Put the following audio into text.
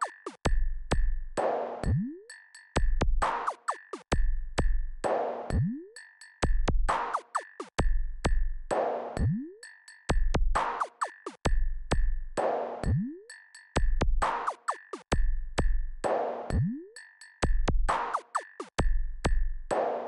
(no speech)